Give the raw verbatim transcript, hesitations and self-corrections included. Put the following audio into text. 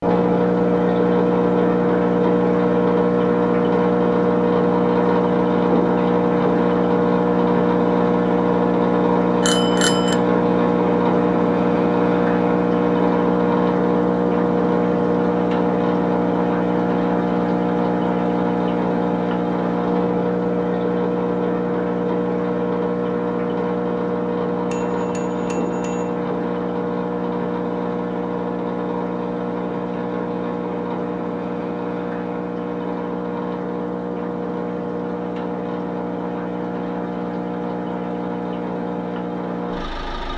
(no speech)